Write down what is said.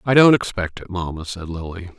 "I don't expect it, Mama," said Lily.